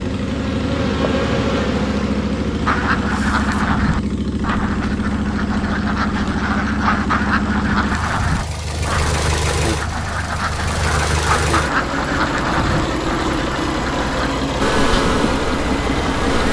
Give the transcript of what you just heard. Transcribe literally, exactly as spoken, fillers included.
(no speech)